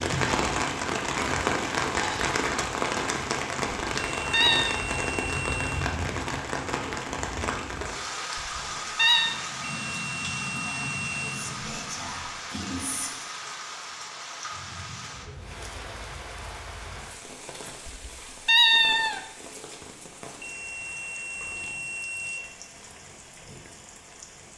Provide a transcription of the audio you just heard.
(no speech)